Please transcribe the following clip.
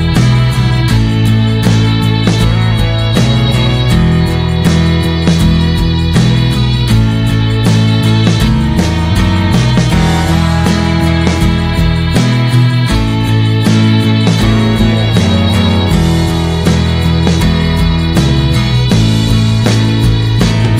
(no speech)